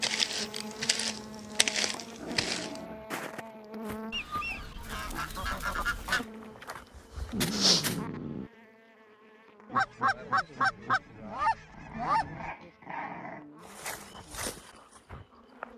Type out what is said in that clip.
(no speech)